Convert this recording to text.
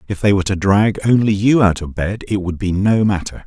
If they were to drag only you out of bed, it would be no matter.